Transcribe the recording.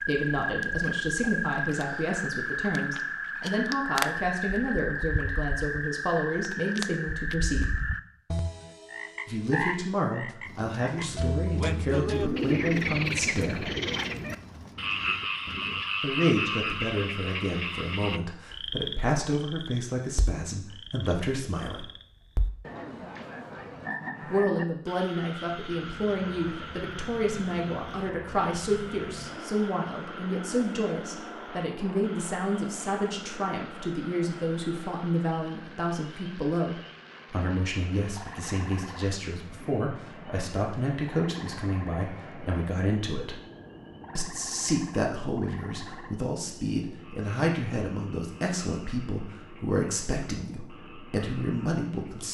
David nodded, as much to signify his acquiescence with the terms, and then Hawkeye, casting another observant glance over his followers, made the signal to proceed. If you live here tomorrow, I'll have your story and carried to the Playboy Commons Square. Her rage got the better of her again for a moment, but it passed over her face like a spasm and left her smiling. Whirling the bloody knife up at the imploring youth, the victorious Magua uttered a cry so fierce, so wild, and yet so joyous, that it conveyed the sounds of savage triumph to the ears of those who fought in the valley 1,000 feet below. On her motioning yes with the same hasty gesture as before, I stopped an empty coach that was coming by, and we got into it. Just seek that home of yours with all speed, and hide your head among those excellent people who are expecting you, and whom your money will